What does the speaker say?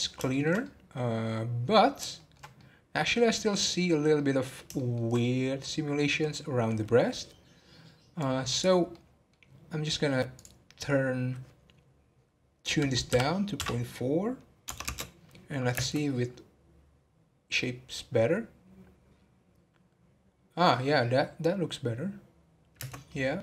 cleaner, but actually I still see a little bit of weird simulations around the breast. So I'm just gonna tune this down to 0.4 and let's see if it shapes better. Yeah, that looks better. Yeah.